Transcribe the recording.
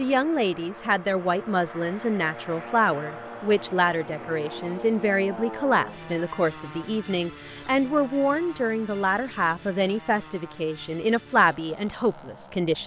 The young ladies had their white muslins and natural flowers, which latter decorations invariably collapsed in the course of the evening and were worn during the latter half of any festive occasion in a flabby and hopeless condition.